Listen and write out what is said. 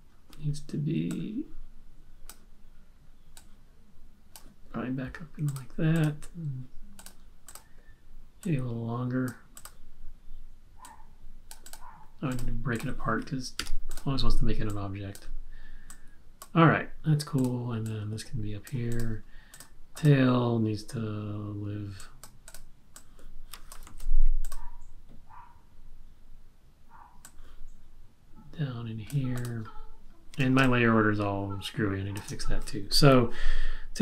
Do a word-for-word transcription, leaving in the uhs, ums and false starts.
needs to be probably back up in like that, and maybe a little longer. I need to break it apart because it always wants to make it an object. All right, that's cool. And then this can be up here. Tail needs to live. Down in here. And my layer order is all screwy. I need to fix that too. So